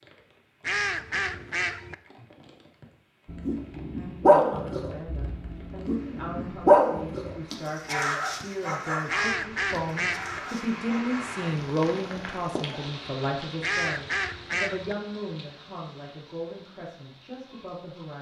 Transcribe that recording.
Our conversation will start with here and there quickly foam to be dimly seen rolling and tossing beneath the light of the sun, and of a young moon that hung like a golden crescent just above the horizon.